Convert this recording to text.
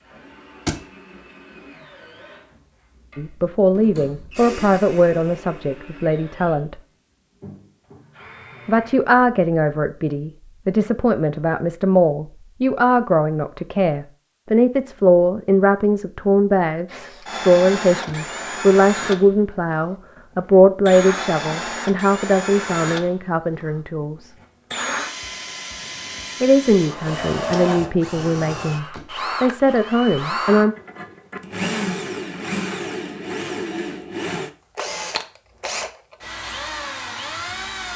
before leaving for a private word on the subject with Lady Tallant. "But you are getting over it, Biddy. The disappointment about Mr. Moore. You are growing not to care." Beneath its floor, in wrappings of torn bags, straw and cushions, were lashed a wooden plough, a broad-bladed shovel, and half a dozen farming and carpentering tools. "It is a new country and a new people we're making. They said at home, and I'm..."